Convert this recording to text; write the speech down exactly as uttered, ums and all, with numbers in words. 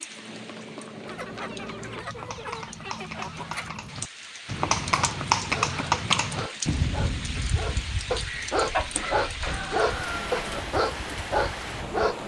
(no speech)